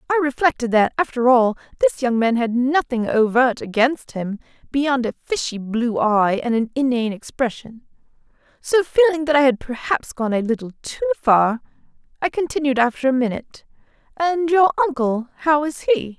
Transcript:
I reflected that, after all, this young man had nothing overt against him, beyond a fishy blue eye and an inane expression. So, feeling that I had perhaps gone a little too far, I continued after a minute, "And your uncle, how is he?"